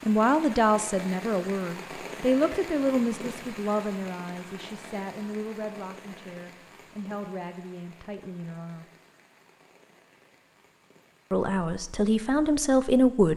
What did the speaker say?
And while the dolls said never a word, they looked at their little mistress with love in their eyes as she sat in the little red rocking chair and held Raggedy Ann tightly in her arms. Several hours till he found himself in a wood